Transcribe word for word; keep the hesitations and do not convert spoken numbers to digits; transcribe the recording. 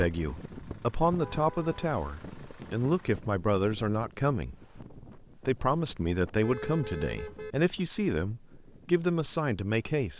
beg you, upon the top of the tower, and look if my brothers are not coming. They promised me that they would come to day, and if you see them, give them a sign to make haste.